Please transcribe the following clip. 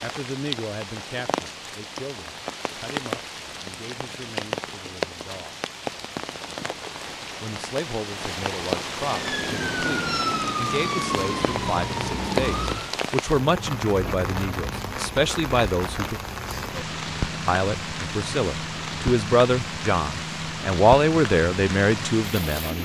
After the Negro had been captured, they killed him, cut him up, and gave his remains to the living dog. When the slaveholders had made a large crop, they were pleased, and gave the slaves for 5 to 6 days, which were much enjoyed by the Negroes, especially by those who could Pilate and Priscilla, to his brother John. And while they were there, they married 2 of the men on